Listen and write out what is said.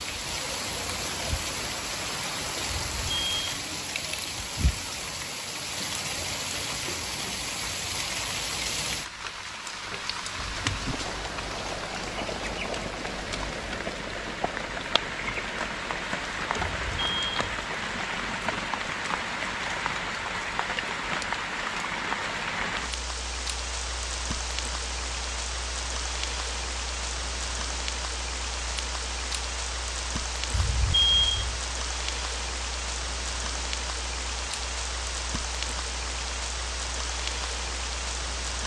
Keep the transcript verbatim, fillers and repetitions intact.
(no speech)